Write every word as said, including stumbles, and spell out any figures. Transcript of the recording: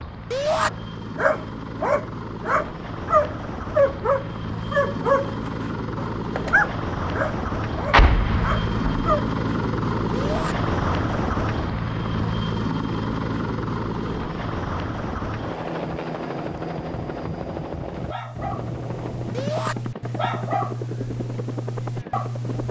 (no speech)